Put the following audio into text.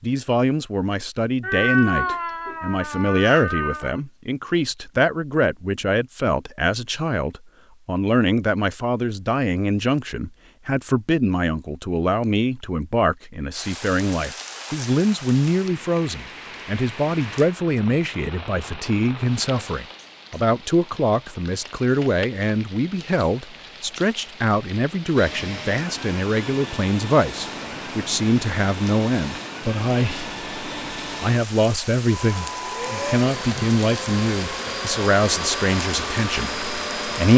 These volumes were my study day and night, and my familiarity with them increased that regret which I had felt as a child on learning that my father's dying injunction had forbidden my uncle to allow me to embark in a seafaring life. His limbs were nearly frozen, and his body dreadfully emaciated by fatigue and suffering. About 2 o'clock the mist cleared away, and we beheld, stretched out in every direction, vast and irregular plains of ice, which seemed to have no end. But I have lost everything. I cannot begin life anew. This aroused the stranger's attention, and he